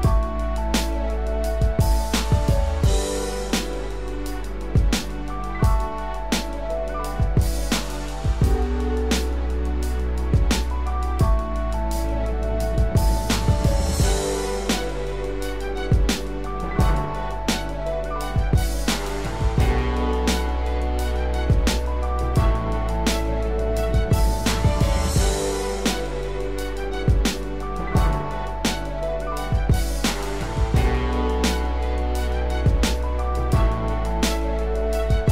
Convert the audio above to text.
(no speech)